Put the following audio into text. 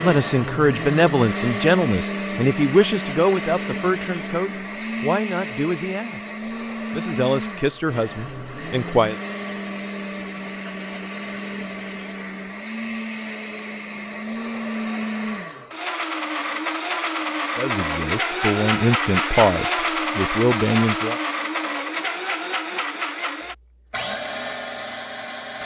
Let us encourage benevolence and gentleness, and if he wishes to go without the fur-trimmed coat, why not do as he asks? Mrs. Ellis kissed her husband and quietly. Does exist for one instant pause with Will Banion's life.